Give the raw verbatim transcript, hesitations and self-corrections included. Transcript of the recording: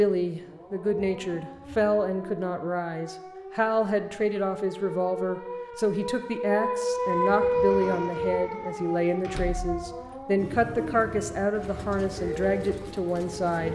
Billy, the good-natured, fell and could not rise. Hal had traded off his revolver, so he took the axe and knocked Billy on the head as he lay in the traces, then cut the carcass out of the harness and dragged it to one side.